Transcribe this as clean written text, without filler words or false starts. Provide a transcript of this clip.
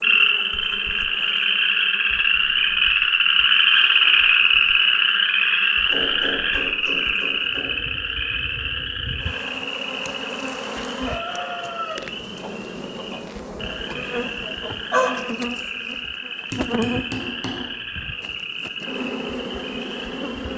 (no speech)